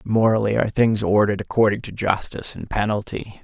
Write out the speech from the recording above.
morally are things ordered according to justice and penalty.